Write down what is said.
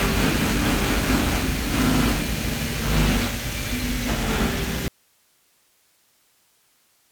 (no speech)